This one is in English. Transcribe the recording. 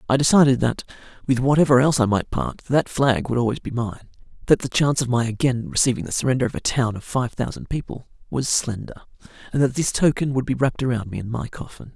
I decided that, with whatever else I might part, that flag would always be mine, that the chance of my again receiving the surrender of a town of 5,000 people was slender, and that this token would be wrapped around me in my coffin.